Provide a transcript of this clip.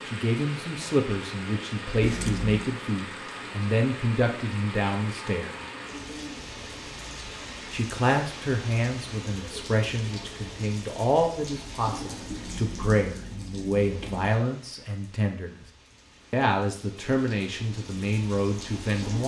She gave him some slippers in which he placed his naked feet, and then conducted him down the stairs. She clasped her hands with an expression which contained all that is possible to prayer in the way of violence and tenderness. Yeah, as the termination to the main road to Vendemois.